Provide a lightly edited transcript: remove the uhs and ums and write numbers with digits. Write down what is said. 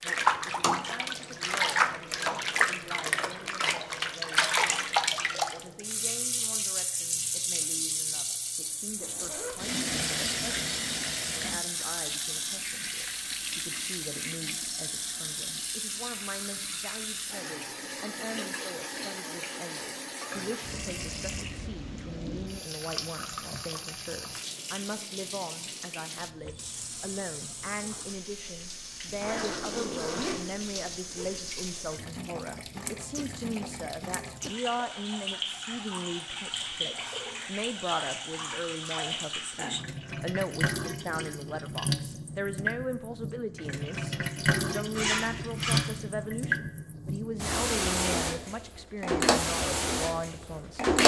That it moves as it comes in. It is one of my most valued treasures, and Ermin saw it studied with envy. He wished to place a special key between me and the White One while things matured. I must live on, as I have lived, alone, and, in addition, bear with other worlds in memory of this latest insult and horror. It seems to me, sir, that we are in an exceedingly tight place. The maid brought up with his early morning puff at sleep, a note which has been found in the letterbox. There is no impossibility in this. It is only the natural process of evolution. But he was an elderly man with much experience and knowledge of law and diplomacy.